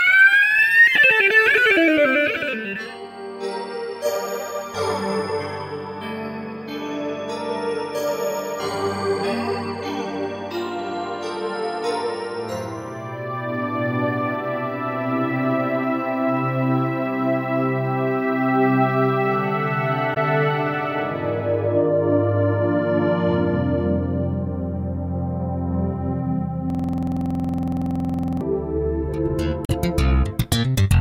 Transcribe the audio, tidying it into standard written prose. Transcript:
(no speech)